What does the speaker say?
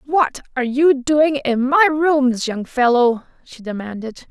"What are you doing in my rooms, young fellow?" she demanded.